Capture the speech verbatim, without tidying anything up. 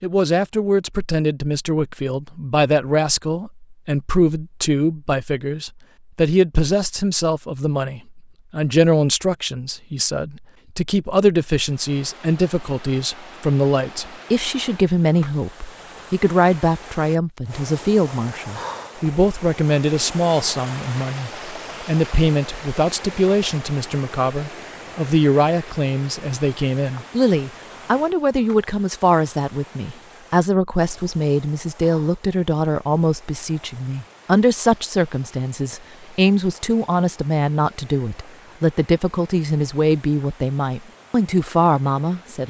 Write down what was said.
It was afterwards pretended to Mister Wickfield, by that rascal, and proved too by figures, that he had possessed himself of the money, on general instructions, he said, to keep other deficiencies and difficulties from the light. If she should give him any hope, he could ride back triumphant as a field marshal. We both recommended a small sum of money, and the payment without stipulation to Mister Micawber of the Uriah claims as they came in. Lily, I wonder whether you would come as far as that with me. As the request was made, Missus Dale looked at her daughter almost beseechingly. Under such circumstances, Ames was too honest a man not to do it, let the difficulties in his way be what they might. "Going too far, mamma," said